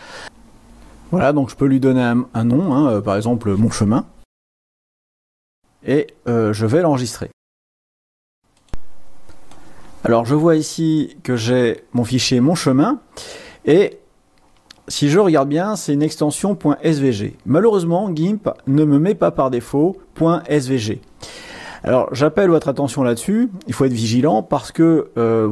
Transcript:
Voilà, donc je peux lui donner un nom, hein, par exemple mon chemin, et je vais l'enregistrer. Alors je vois ici que j'ai mon fichier mon chemin, et si je regarde bien, c'est une extension .svg. Malheureusement, GIMP ne me met pas par défaut .svg. Alors j'appelle votre attention là-dessus, il faut être vigilant parce que